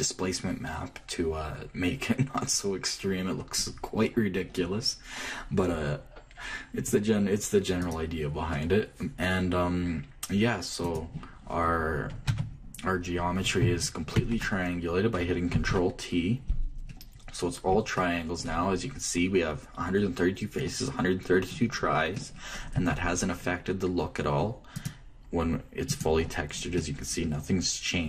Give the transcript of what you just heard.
displacement map to make it not so extreme. It looks quite ridiculous, but it's the general idea behind it. And yeah, so our geometry is completely triangulated by hitting Control T. So it's all triangles now. As you can see, we have 132 faces, 132 tries, and that hasn't affected the look at all. When it's fully textured, as you can see, nothing's changed.